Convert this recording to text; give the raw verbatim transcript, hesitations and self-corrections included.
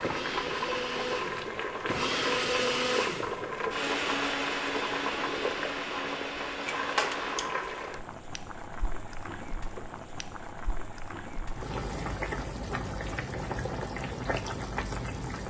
(no speech)